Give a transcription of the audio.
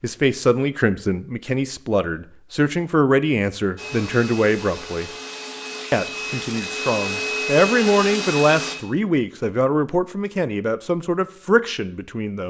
His face suddenly crimson, McKinney spluttered, searching for a ready answer, then turned away abruptly. "Yet," continued Strong, "every morning for the last 3 weeks I've got a report from McKinney about some sort of friction between them.